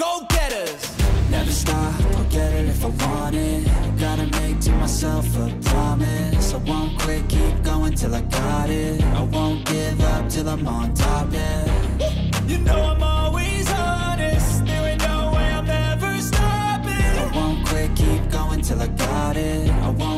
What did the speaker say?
Go-getters. Never stop, I'll get it if I want it. Gotta make to myself a promise. I won't quit, keep going till I got it. I won't give up till I'm on top, yeah. You know I'm always honest. There ain't no way I'm ever stopping. I won't quit, keep going till I got it. I won't